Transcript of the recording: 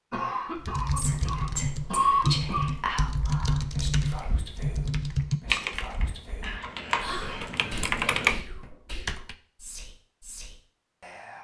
(no speech)